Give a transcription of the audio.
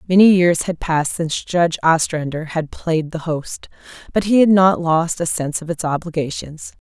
Many years had passed since Judge Ostrander had played the host, but he had not lost a sense of its obligations.